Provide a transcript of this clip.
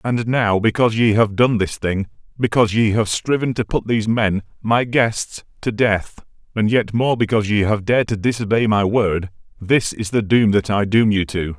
And now, because ye have done this thing, because ye have striven to put these men, my guests, to death, and yet more because ye have dared to disobey my word, this is the doom that I doom you to.